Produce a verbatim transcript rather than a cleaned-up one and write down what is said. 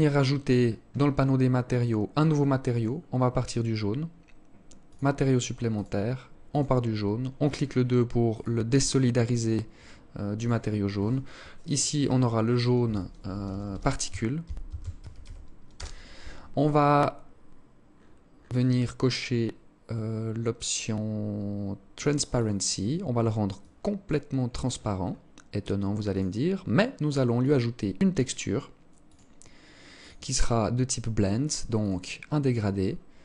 Et rajouter dans le panneau des matériaux un nouveau matériau. On va partir du jaune. Matériaux supplémentaires. On part du jaune. On clique le deux pour le désolidariser euh, du matériau jaune. Ici, on aura le jaune euh, particule. On va venir cocher euh, l'option Transparency. On va le rendre complètement transparent. Étonnant, vous allez me dire. Mais nous allons lui ajouter une texture qui sera de type Blend, donc un dégradé.